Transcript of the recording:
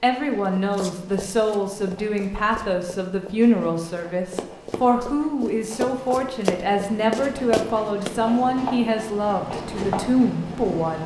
Everyone knows the soul-subduing pathos of the funeral service, for who is so fortunate as never to have followed someone he has loved to the tomb for one?